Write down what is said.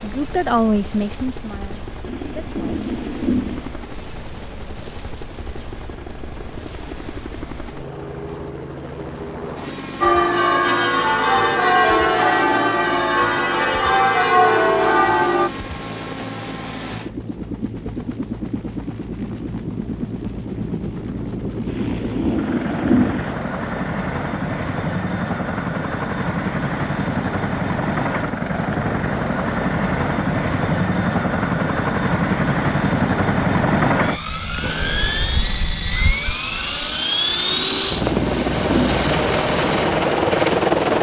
The group that always makes me smile is this one.